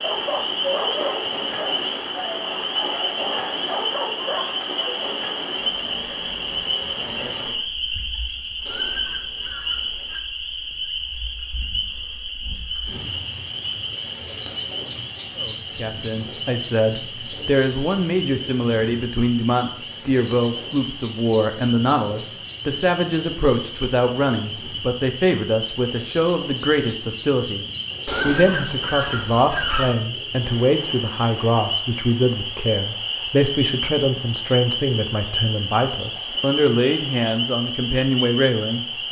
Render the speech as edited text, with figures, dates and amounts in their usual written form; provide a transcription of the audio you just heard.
Captain, I said, there is one major similarity between Dumont d'Urville's sloops of war and the Nautilus. The savages approached without running, but they favored us with a show of the greatest hostility. We then had to cross a vast plain, and to wade through the high grass, which we did with care, lest we should tread on some strange thing that might turn and bite us. Thunder laid hands on the companionway railing,